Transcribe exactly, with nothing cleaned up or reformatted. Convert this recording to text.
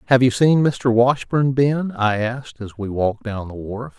"Have you seen Mister Washburn, Ben?" I asked as we walked down the wharf.